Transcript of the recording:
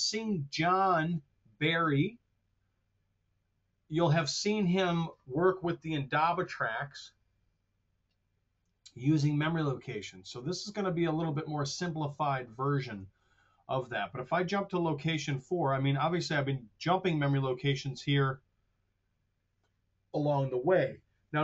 seen John Barry. You'll have seen him work with the Indobotrax using memory location. So this is going to be a little bit more simplified version of that. But if I jump to location 4, I mean, obviously I've been jumping memory locations here along the way.